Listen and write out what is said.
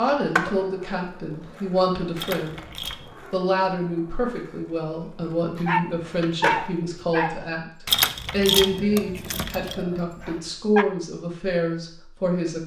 Auden told the captain he wanted a friend. The latter knew perfectly well on what duty of friendship he was called to act, and indeed had conducted scores of affairs for his